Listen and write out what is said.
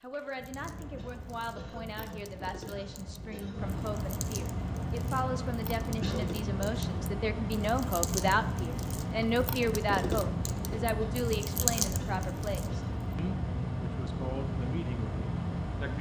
However, I do not think it worthwhile to point out here the vacillations springing from hope and fear. It follows from the definition of these emotions that there can be no hope without fear, and no fear without hope, as I will duly explain in the proper place. Which was called the meeting of